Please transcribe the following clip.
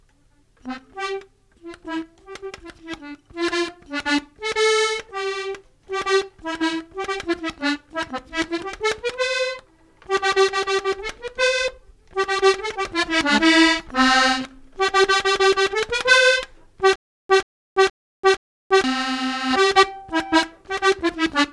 (no speech)